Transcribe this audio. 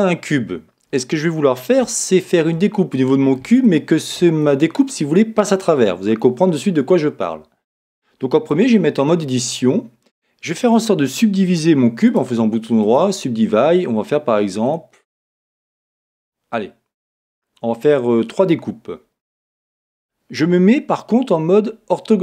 un cube. Et ce que je vais vouloir faire, c'est faire une découpe au niveau de mon cube, mais que ma découpe, si vous voulez, passe à travers. Vous allez comprendre de suite de quoi je parle. Donc en premier, je vais mettre en mode édition. Je vais faire en sorte de subdiviser mon cube en faisant bouton droit, subdivide. On va faire par exemple... Allez, on va faire 3 découpes. Je me mets par contre en mode orthogonal.